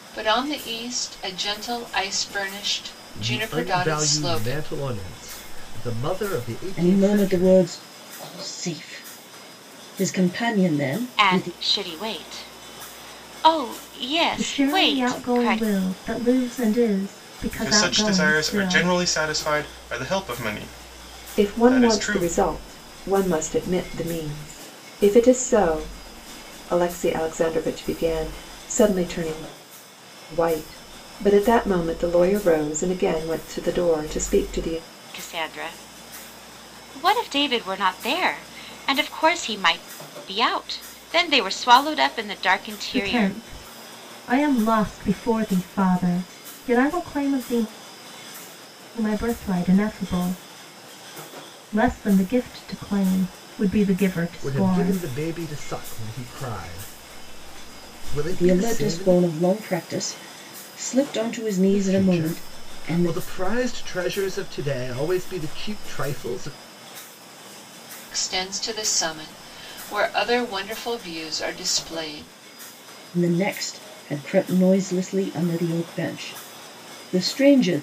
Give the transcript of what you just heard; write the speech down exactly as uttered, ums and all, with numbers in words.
But on the east, a gentle, ice-burnished, juniper-dotted slope. Mantle ornaments, the mother of the eighteenth And he murmured the words, "Oh, Sif." His companion then... And the should he wait? Oh, yes, the wait, the outgoing cried... will that lives and is, because, because such desires are generally satisfied by the help of money. If one that wants the result, one must admit the means. If it is so, Alexey Alexandrovitch began, suddenly turning white. But at that moment the lawyer rose and again went to the door to speak to the Cassandra. What if David were not there? And of course he might be out. Then they were swallowed up in the dark interior. I am lost before thee, Father, yet I will claim of thee my birthright ineffable. Less than the gift to claim would be the giver to scorn. Would have given the baby to suck when he cried. Will it the alertness born of long practice slipped onto his knees in a moment, and will the prized treasures of today always be the cheap trifles of extends to the summit, where other wonderful views are displayed. And the next had crept noiselessly under the oak bench. The stranger